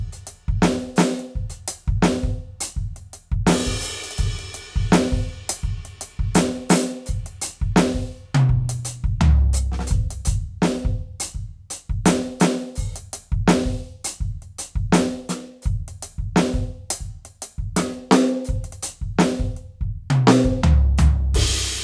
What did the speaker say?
(no speech)